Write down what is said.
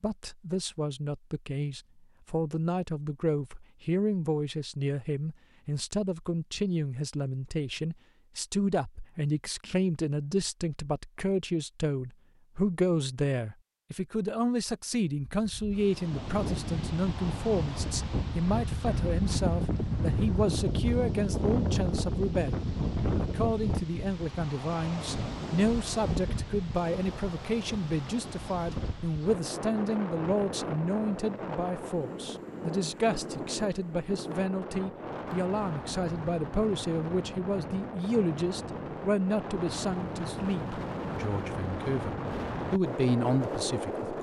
But this was not the case, for the Knight of the Grove, hearing voices near him, instead of continuing his lamentation, stood up and exclaimed in a distinct but courteous tone, "Who goes there?" If he could only succeed in conciliating the Protestant nonconformists, he might flatter himself that he was secure against all chance of rebellion. According to the Anglican divines, no subject could by any provocation be justified in withstanding the Lord's anointed by force. The disgust excited by his venality, the alarm excited by the policy of which he was the eulogist, were not to be sung to sleep. George Vancouver, who had been on the Pacific with